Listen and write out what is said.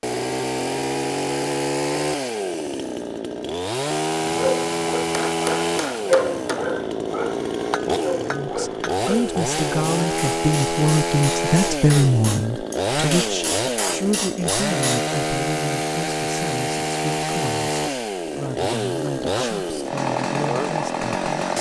Mr. Garland have been working at that very morning, to which, through the environment of the living exercises with cars, rather than shops and